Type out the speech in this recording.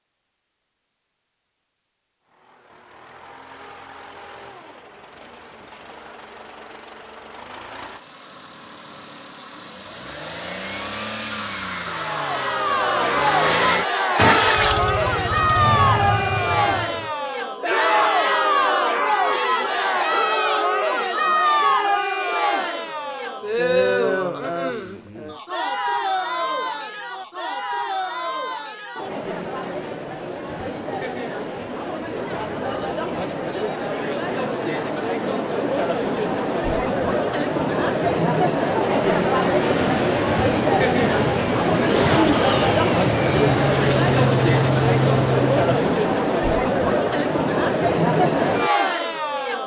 Boo.